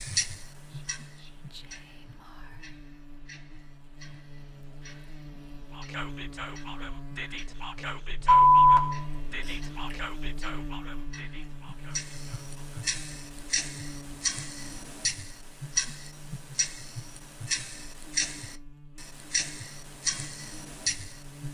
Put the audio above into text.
(no speech)